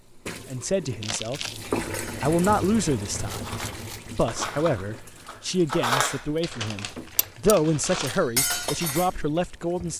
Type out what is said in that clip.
and said to himself, "I will not lose her this time." But, however, she again slipped away from him, though in such a hurry that she dropped her left golden